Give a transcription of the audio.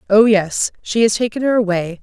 Oh yes, she has taken her away,